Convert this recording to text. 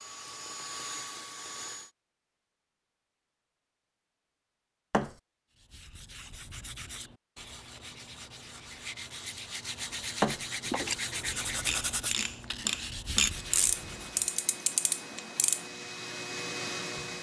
(no speech)